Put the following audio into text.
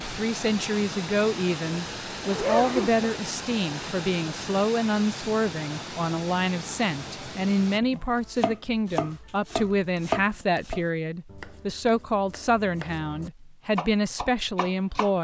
3 centuries ago even, was all the better esteemed for being slow and unswerving on a line of scent, and in many parts of the kingdom up to within half that period the so-called Southern Hound had been especially employed.